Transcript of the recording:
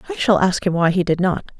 I shall ask him why he did not.